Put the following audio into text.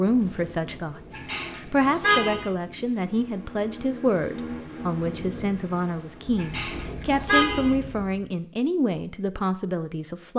room for such thoughts. Perhaps the recollection that he had pledged his word, on which his sense of honor was keen, kept him from referring in any way to the possibilities of flight.